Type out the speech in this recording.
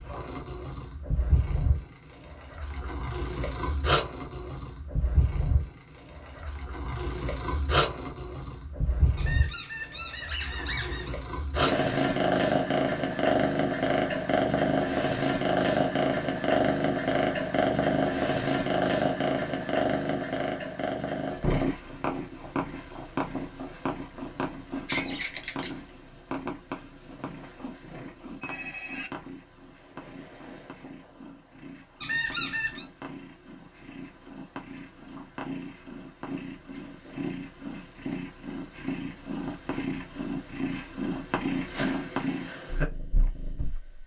(no speech)